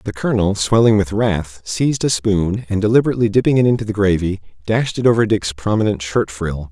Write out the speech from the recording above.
The colonel, swelling with wrath, seized a spoon and, deliberately dipping it into the gravy, dashed it over Dick's prominent shirt frill.